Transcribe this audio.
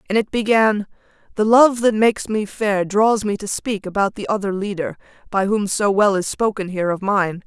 and it began, "The love that makes me fair draws me to speak about the other leader, by whom so well is spoken here of mine.